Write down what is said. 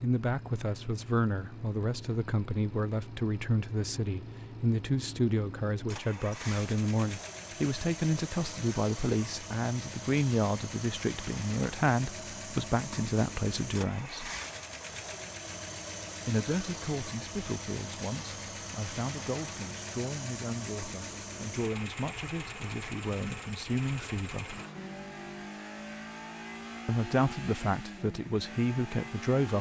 In the back with us was Werner, while the rest of the company were left to return to the city in the 2 studio cars which had brought them out in the morning. He was taken into custody by the police, and the Green Yard of the district being near at hand, was backed into that place of durance. In a dirty court in Spitalfields once, I found a goldfinch drawing his own water, and drawing as much of it as if he were in a consuming fever. I have doubted the fact that it was he who kept the drover